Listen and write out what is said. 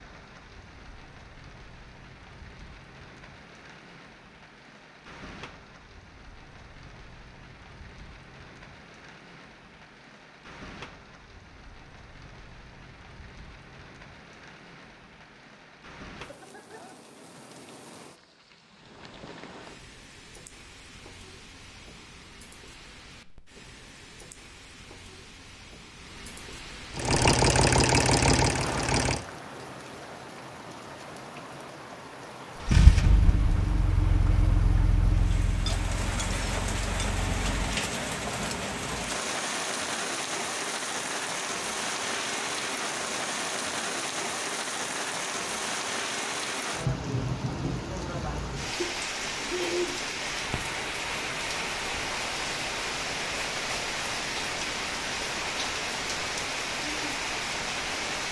(no speech)